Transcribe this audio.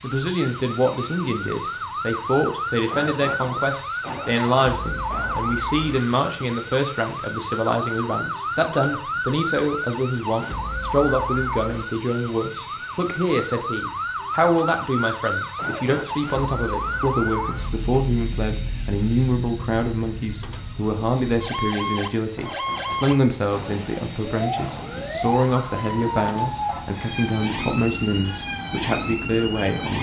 The Brazilians did what this Indian did. They fought, they defended their conquests, they enlarged them, and we see them marching in the first rank of the civilizing advance. That done, Benito, as was his wont, strolled up with his gun into the adjoining woods. "Look here," said he, "how will that do, my friends, if you don't sleep on the top of it?" All the workers, before whom fled an innumerable crowd of monkeys, who were hardly their superiors in agility, slung themselves into the upper branches, sawing off the heavier boughs, and cutting down the topmost limbs, which had to be cleared away